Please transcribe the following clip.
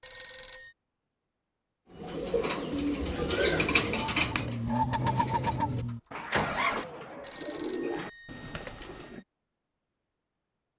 (no speech)